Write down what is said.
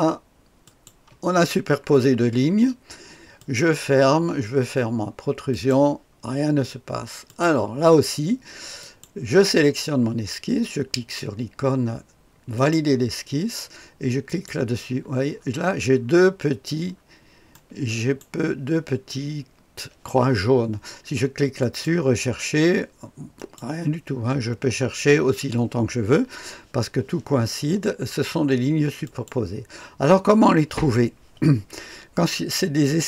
on a superposé 2 lignes. Je ferme, je veux faire ma protrusion, rien ne se passe. Alors là aussi, je sélectionne mon esquisse, je clique sur l'icône valider l'esquisse et je clique là-dessus. Vous voyez, là j'ai deux petites croix jaunes. Si je clique là-dessus, rechercher, rien du tout. Hein. Je peux chercher aussi longtemps que je veux parce que tout coïncide. Ce sont des lignes superposées. Alors comment les trouver? Quand c'est des